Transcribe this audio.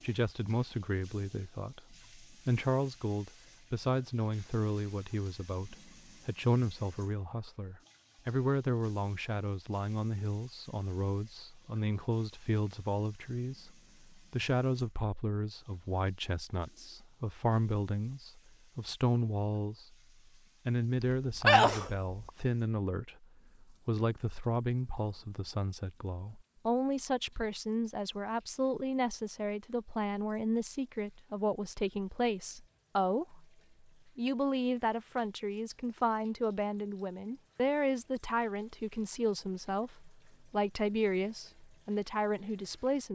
She jested most agreeably, they thought. And Charles Gould, besides knowing thoroughly what he was about, had shown himself a real hustler. Everywhere there were long shadows lying on the hills, on the roads, on the enclosed fields of olive trees, the shadows of poplars, of wide chestnuts, of farm buildings, of stone walls, and in midair the sound of a bell, thin and alert, was like the throbbing pulse of the sunset glow. Only such persons as were absolutely necessary to the plan were in the secret of what was taking place. Oh? You believe that effrontery is confined to abandoned women? There is the tyrant who conceals himself, like Tiberius, and the tyrant who displays himself.